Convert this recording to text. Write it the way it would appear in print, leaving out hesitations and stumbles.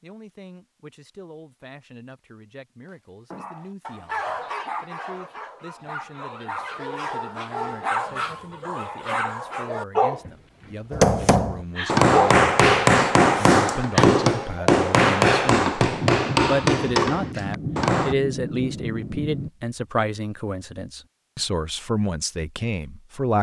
The only thing which is still old-fashioned enough to reject miracles is the new theology. But in truth, this notion that it is true to deny miracles has nothing to do with the evidence for or against them. The other end of the room was opened onto the patio. But if it is not that, it is at least a repeated and surprising coincidence. Source from whence they came, for lack